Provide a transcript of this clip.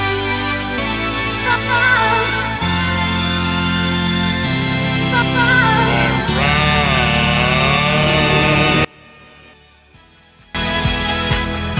(no speech)